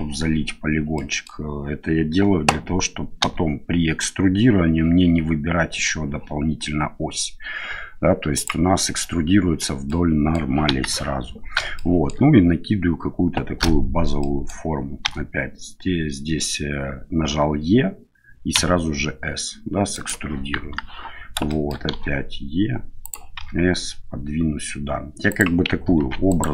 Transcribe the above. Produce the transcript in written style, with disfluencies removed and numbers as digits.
залить полигончик. Это я делаю для того, чтобы потом при экструдировании мне не выбирать еще дополнительно ось. Да, то есть у нас экструдируется вдоль нормалей сразу. Вот. Ну и накидываю какую-то такую базовую форму. Опять здесь нажал Е и сразу же S. Да, сэкструдирую. Вот, опять Е, S, подвину сюда. Я как бы такую образ